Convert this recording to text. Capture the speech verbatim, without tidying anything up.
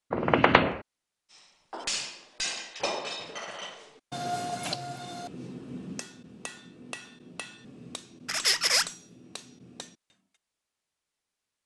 (no speech)